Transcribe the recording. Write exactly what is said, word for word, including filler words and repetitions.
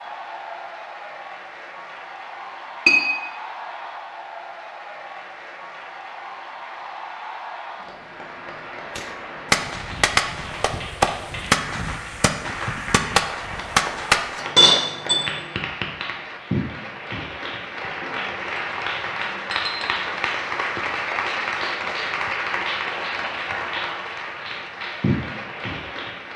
(no speech)